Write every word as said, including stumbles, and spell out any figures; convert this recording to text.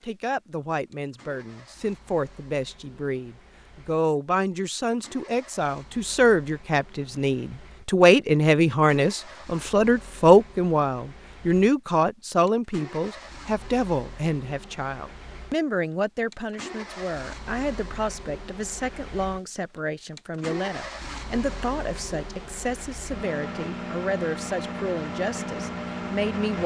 Take up the white man's burden, send forth the best ye breed. Go, bind your sons to exile, to serve your captives' need. To wait in heavy harness on fluttered folk and wild. Your new-caught, sullen peoples, half devil and half child. Remembering what their punishments were, I had the prospect of a second long separation from Yoletta, and the thought of such excessive severity, or rather of such cruel injustice, made me